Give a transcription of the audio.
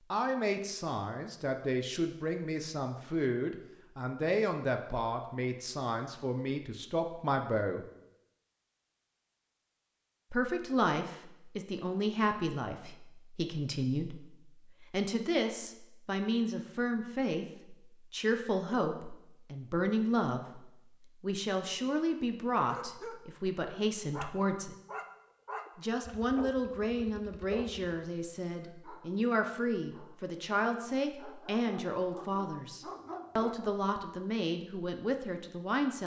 I made signs that they should bring me some food, and they on their part made signs for me to stop my bow. Perfect life is the only happy life, he continued, and to this, by means of firm faith, cheerful hope, and burning love, we shall surely be brought if we but hasten towards it. Just one little grain on the brazier, they said, and you are free, for the child's sake and your old father's. Fell to the lot of the maid who went with her to the wine cellar